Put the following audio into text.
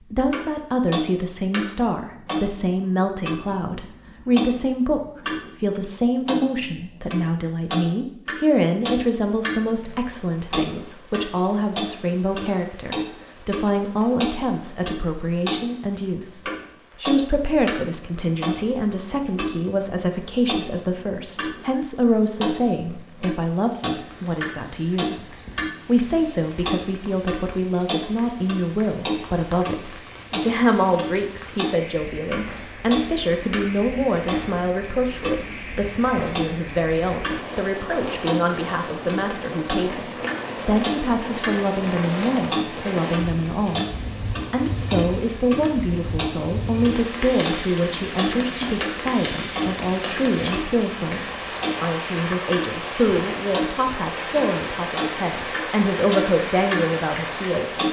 Does that other see the same star, the same melting cloud, read the same book, feel the same emotion that now delight me? Herein it resembles the most excellent things, which all have this rainbow character, defying all attempts at appropriation and use. She was prepared for this contingency, and a second key was as efficacious as the first. Hence arose the saying, "If I love you, what is that to you?" We say so because we feel that what we love is not in your will, but above it. "Damn all Greeks," he said jovially, and Fisher could do no more than smile reproachfully, the smile being his very own, the reproach being on behalf of the master who paid him. Then he passes from loving them in one to loving them in all. And so is the one beautiful soul only the door through which he enters to the society of all true and pure souls. Glancing at his agent, who, with top hat still on the top of his head, and his overcoat dangling about his heels,